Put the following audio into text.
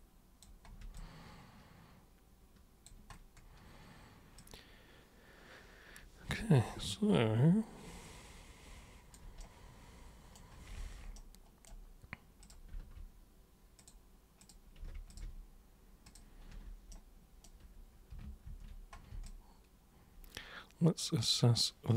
Okay, so let's assess